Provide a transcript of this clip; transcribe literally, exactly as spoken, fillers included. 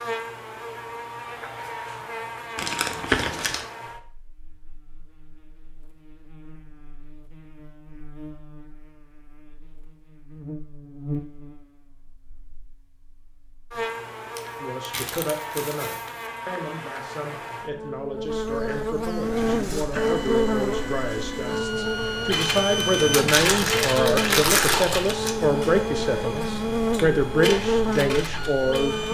Was put up for the night, examined by some ethnologists or anthropologists, one of the driest gusts, to decide whether remains are Siluricocephalus or Brachycephalus, whether British, Danish, or